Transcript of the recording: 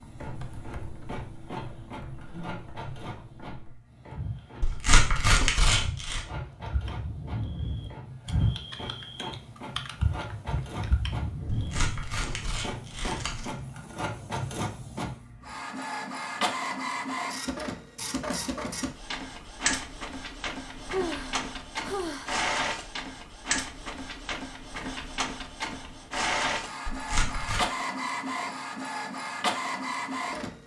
(no speech)